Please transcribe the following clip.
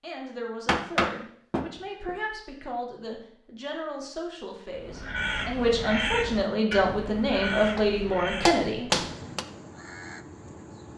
And there was a third, which may perhaps be called the general social phase, and which unfortunately dealt with the name of Lady Laura Kennedy.